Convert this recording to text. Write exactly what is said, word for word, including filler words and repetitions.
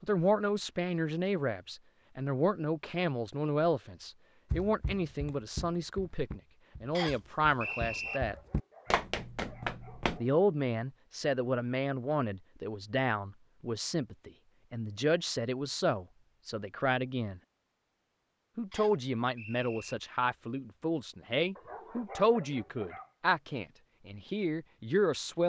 But there weren't no Spaniards and Arabs, and there weren't no camels nor no elephants. It weren't anything but a Sunday school picnic, and only a primer class at that. The old man said that what a man wanted that was down was sympathy, and the judge said it was so, so they cried again. Who told you you might meddle with such highfalutin foolishness, hey? Who told you you could? I can't. And here, you're a swell